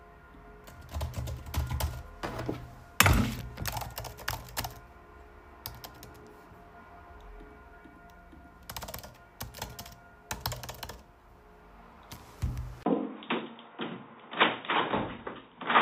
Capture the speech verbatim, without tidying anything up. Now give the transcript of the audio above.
(no speech)